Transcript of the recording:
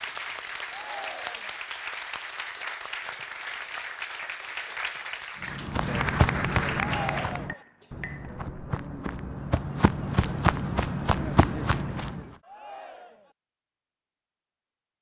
(no speech)